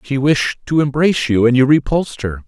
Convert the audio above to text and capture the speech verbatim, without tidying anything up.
She wished to embrace you, and you repulsed her.